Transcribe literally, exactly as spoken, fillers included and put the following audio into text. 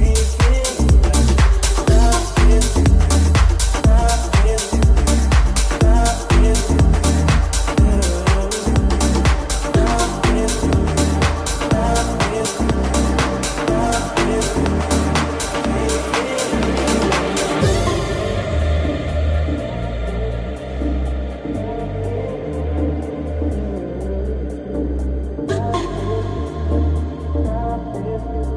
(no speech)